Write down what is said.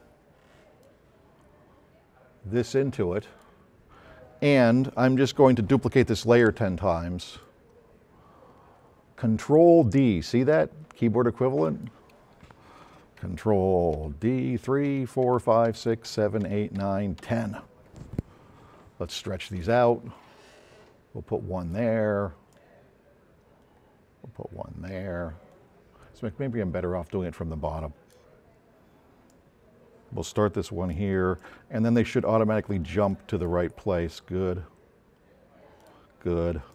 this into it, and I'm just going to duplicate this layer 10 times. Control D, see that? Keyboard equivalent. Control D, 3, 4, 5, 6, 7, 8, 9, 10. Let's stretch these out. We'll put one there. We'll put one there. So maybe I'm better off doing it from the bottom. We'll start this one here, and then they should automatically jump to the right place. Good. Good.